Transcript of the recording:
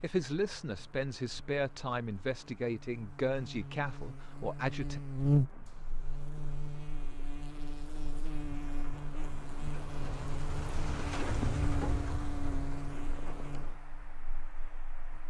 If his listener spends his spare time investigating Guernsey cattle or agitating